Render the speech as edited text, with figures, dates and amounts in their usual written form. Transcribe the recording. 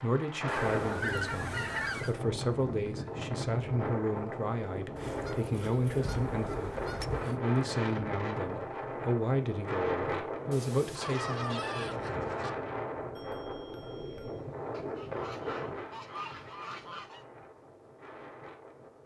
nor did she cry when he was gone, but for several days she sat in her room dry-eyed, taking no interest in anything, and only saying now and then, "Oh, why did he go away?" I was about to say something.